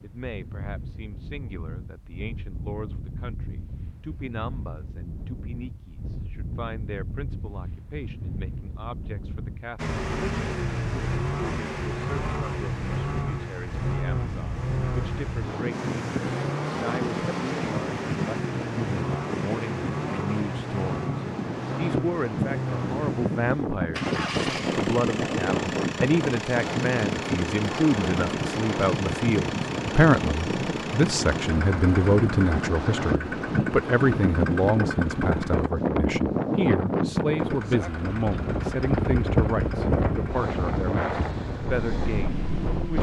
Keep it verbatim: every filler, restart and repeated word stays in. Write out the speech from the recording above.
It may perhaps seem singular that the ancient lords of the country, Tupinambas and Tupiniquis, should find their principal occupation in making objects for the Catholic religion, tributaries of the Amazon, which differ greatly. The sky was heavily charged with lightning, warning of renewed storms. These were, in fact, horrible vampires that the blood of the cattle, and even attacked man if he is imprudent enough to sleep out in the fields. Apparently, this section had been devoted to natural history, but everything had long since passed out of recognition. Here, slaves were busy in a moment setting things to rights for the departure of their master. Feathered game, which